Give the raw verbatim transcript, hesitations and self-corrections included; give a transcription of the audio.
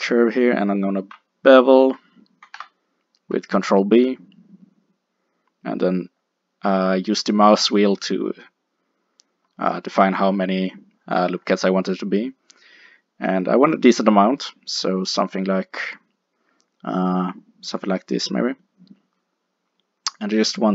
curve here, and I'm gonna bevel with Control B, and then uh, use the mouse wheel to uh, define how many uh, loop cats I want it to be. And I want a decent amount, so something like uh, something like this maybe. And I just want